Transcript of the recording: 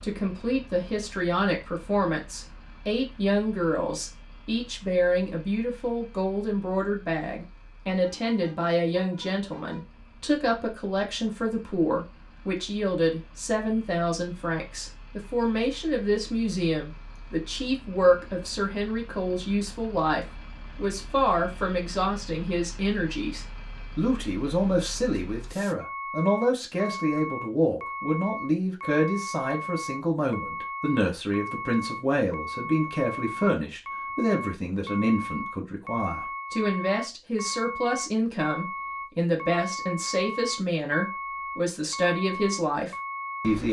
To complete the histrionic performance, 8 young girls, each bearing a beautiful gold-embroidered bag and attended by a young gentleman, took up a collection for the poor, which yielded 7,000 francs. The formation of this museum, the chief work of Sir Henry Cole's useful life, was far from exhausting his energies. Lootie was almost silly with terror, and although scarcely able to walk, would not leave Curdie's side for a single moment. The nursery of the Prince of Wales had been carefully furnished with everything that an infant could require. To invest his surplus income in the best and safest manner was the study of his life.